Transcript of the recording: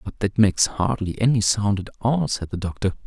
"But that makes hardly any sound at all," said the doctor.